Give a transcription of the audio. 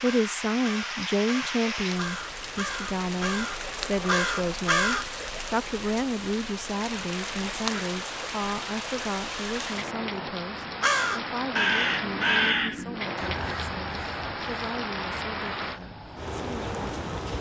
"It is signed Jane Champion, Mr. Dalmain," said Nurse Rosemary. "Dr. Grant would read you Saturdays and Sundays. I forgot, there is no Sunday post. If I were with you there would be so much I could say. The writing is so difficult, so impossible."